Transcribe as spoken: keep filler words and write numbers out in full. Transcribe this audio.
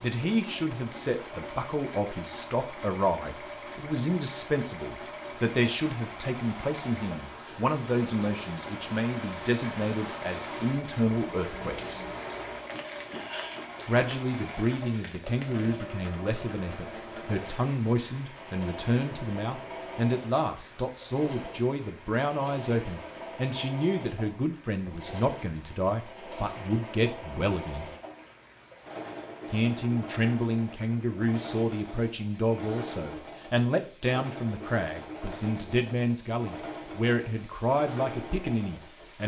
that he should have set the buckle of his stock awry. It was indispensable that there should have taken place in him one of those emotions which may be designated as internal earthquakes. Gradually the breathing of the kangaroo became less of an effort. Her tongue moistened and returned to the mouth, and at last Dot saw with joy the brown eyes open, and she knew that her good friend was not going to die, but would get well again. Panting, trembling kangaroo saw the approaching dog also, and leapt down from the crag, was into Dead Man's Gully, where it had cried like a pickaninny,